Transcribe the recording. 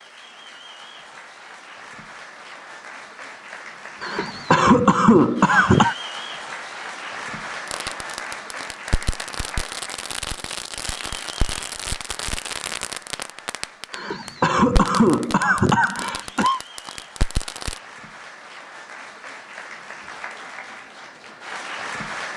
(no speech)